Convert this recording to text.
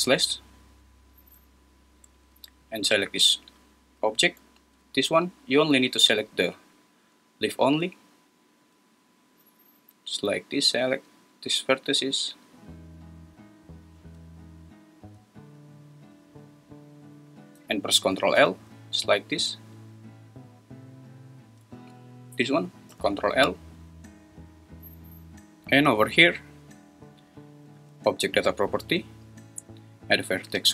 list and select this object. This one, you only need to select the leaf only, just like this. Select these vertices, and press Ctrl L, just like this. This one, Ctrl L, and over here, object data property, add vertex